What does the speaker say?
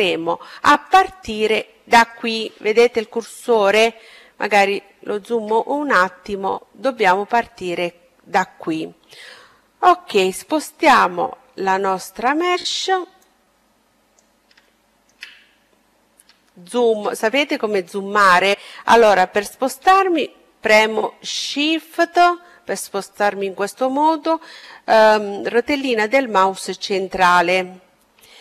a partire da qui. Vedete il cursore? Magari lo zoom un attimo, dobbiamo partire da qui. Ok, spostiamo la nostra mesh, zoom, sapete come zoomare? Allora, per spostarmi premo Shift per spostarmi in questo modo, rotellina del mouse centrale.